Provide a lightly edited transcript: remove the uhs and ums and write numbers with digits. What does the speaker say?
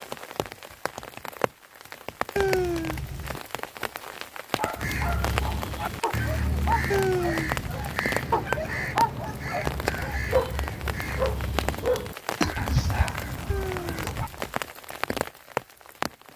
(no speech)